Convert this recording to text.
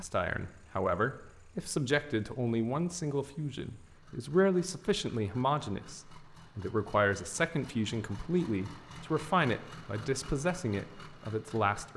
Cast iron, however, if subjected to only one single fusion, is rarely sufficiently homogeneous, and it requires a second fusion completely to refine it by dispossessing it of its last